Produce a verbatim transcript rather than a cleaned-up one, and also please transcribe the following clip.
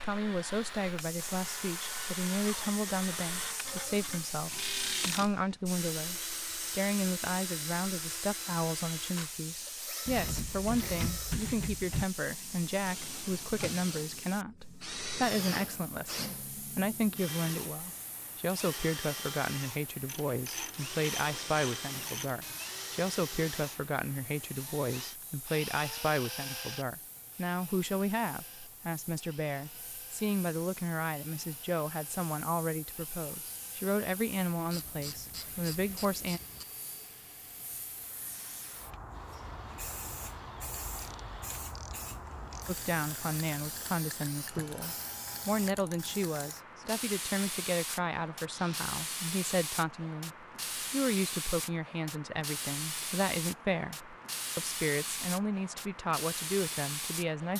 Tommy was so staggered by this last speech that he nearly tumbled down the bank, but saved himself, and hung onto the window ledge, staring in with eyes as round as the stuffed owls on the chimney-piece. Yes, for one thing, you can keep your temper, and Jack, who is quick at numbers, cannot. That is an excellent lesson, and I think you have learned it well. She also appeared to have forgotten her hatred of boys, and played I Spy with them until dark. She also appeared to have forgotten her hatred of boys, and played I Spy with them until dark. "Now, who shall we have?" asked Mister Bear, seeing by the look in her eye that Missus Joe had someone all ready to propose. She wrote every animal on the place, from the big horse ant looked down upon Nan with condescending approval. More nettled than she was, Stuffy determined to get a cry out of her somehow, and he said tauntingly, "You are used to poking your hands into everything, so that isn't fair. Of spirits, and only needs to be taught what to do with them to be as nice